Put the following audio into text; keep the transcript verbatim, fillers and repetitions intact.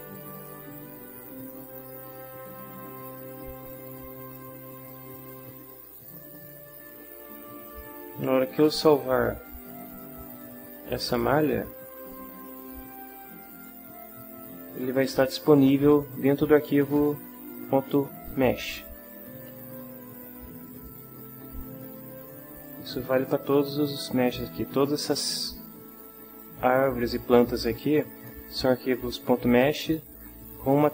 Na hora que eu salvar essa malha, ele vai estar disponível dentro do arquivo .mesh. Isso vale para todos os meshes aqui. Todas essas árvores e plantas aqui são arquivos .mesh com uma